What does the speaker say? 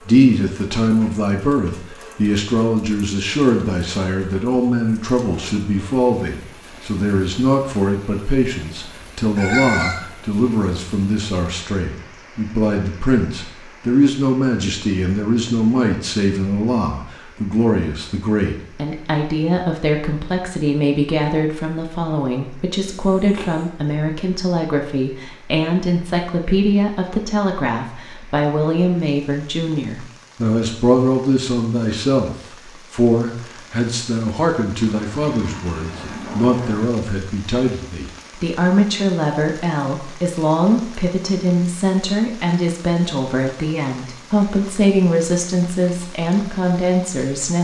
Indeed, at the time of thy birth, the astrologers assured thy sire that all men of trouble should befall thee. So there is naught for it but patience, till Allah deliver us from this our strait. Replied the prince, there is no majesty and there is no might save in Allah, the glorious, the great. An idea of their complexity may be gathered from the following, which is quoted from American Telegraphy and Encyclopedia of the Telegraph by William Mavor, Jr. Thou hast brought all this on thyself, for, hadst thou hearkened to thy father's words, naught thereof had betided thee. The armature lever, L, is long, pivoted in the center, and is bent over at the end. Compensating resistances and condensers